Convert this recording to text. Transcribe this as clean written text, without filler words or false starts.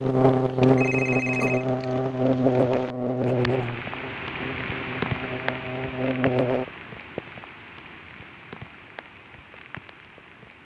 (no speech)